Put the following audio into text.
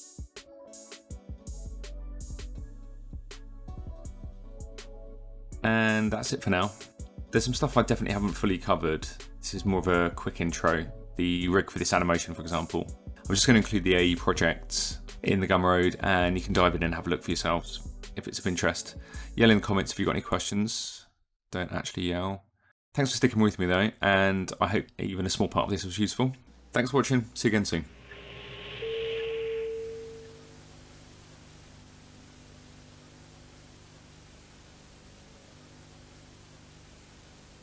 And that's it for now. There's some stuff I definitely haven't fully covered. This is more of a quick intro. The rig for this animation, for example. I'm just going to include the AE project in the Gumroad, and you can dive in and have a look for yourselves if it's of interest. Yell in the comments if you've got any questions. Don't actually yell. Thanks for sticking with me though, and I hope even a small part of this was useful. Thanks for watching. See you again soon.